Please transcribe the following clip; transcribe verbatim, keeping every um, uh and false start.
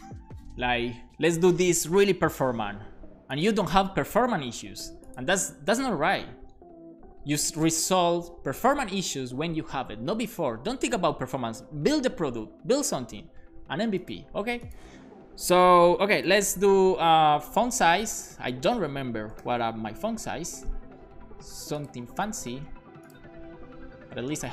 Like, let's do this really performant, and you don't have performance issues, and that's that's not right. You resolve performance issues when you have it, not before. Don't think about performance. Build the product, build something, an M V P. Okay. So okay, let's do uh, font size. I don't remember what are my font size. Something fancy, but at least I